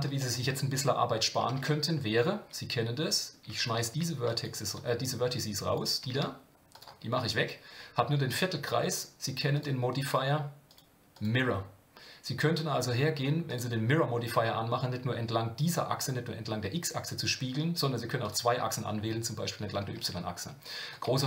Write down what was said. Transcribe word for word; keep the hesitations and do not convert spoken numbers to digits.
wie Sie sich jetzt ein bisschen Arbeit sparen könnten, wäre, Sie kennen das, ich schmeiße diese Vertices, äh, diese Vertices raus, die da, die mache ich weg, habe nur den Viertelkreis, Sie kennen den Modifier Mirror. Sie könnten also hergehen, wenn Sie den Mirror Modifier anmachen, nicht nur entlang dieser Achse, nicht nur entlang der X-Achse zu spiegeln, sondern Sie können auch zwei Achsen anwählen, zum Beispiel entlang der Y-Achse. Großer